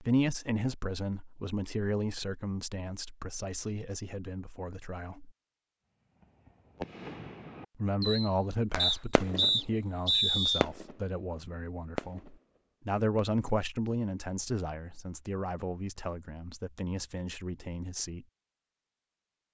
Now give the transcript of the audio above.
Phineas in his prison was materially circumstanced precisely as he had been before the trial. Remembering all that had passed between them, he acknowledged to himself that it was very wonderful. Now there was unquestionably an intense desire, since the arrival of these telegrams, that Phineas Finn should retain his seat.